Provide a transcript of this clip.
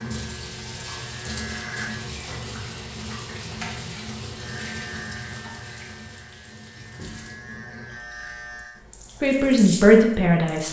Creepers in Bird Paradise.